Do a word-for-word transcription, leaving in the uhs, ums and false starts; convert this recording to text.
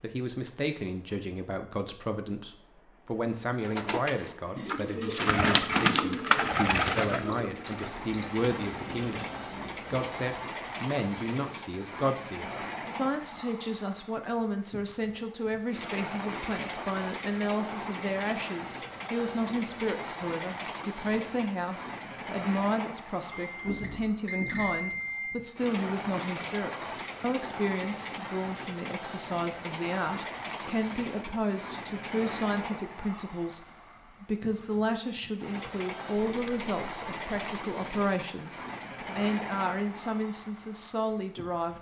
that he was mistaken in judging about God's providence. For when Samuel inquired of God whether he should anoint Ishvi, whom he so admired and esteemed worthy of the kingdom, God said, "Men do not see as God seeth." Science teaches us what elements are essential to every species of plants by an analysis of their ashes. He was not in spirits, however. He praised their house, admired its prospect, was attentive and kind, but still he was not in spirits. No experience, drawn from the exercise of the art, can be opposed to true scientific principles, because the latter should include all the results of practical operations, and are in some instances solely derived